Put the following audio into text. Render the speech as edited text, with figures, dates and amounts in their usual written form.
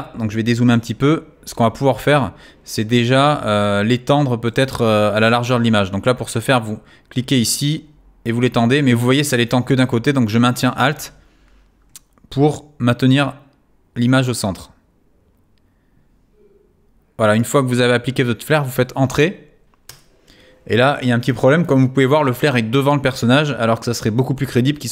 Donc je vais dézoomer un petit peu. Ce qu'on va pouvoir faire, c'est déjà l'étendre peut-être à la largeur de l'image. Donc là, pour ce faire, vous cliquez ici et vous l'étendez. Mais vous voyez, ça l'étend que d'un côté. Donc je maintiens Alt pour maintenir l'image au centre. Voilà, une fois que vous avez appliqué votre flair, vous faites Entrée. Et là, il y a un petit problème. Comme vous pouvez voir, le flair est devant le personnage, alors que ça serait beaucoup plus crédible qu'il